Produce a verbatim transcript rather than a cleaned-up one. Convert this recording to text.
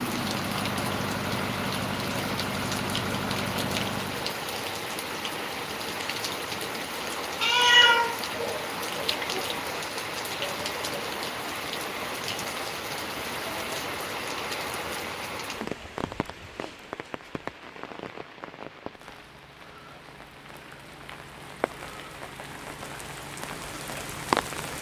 (no speech)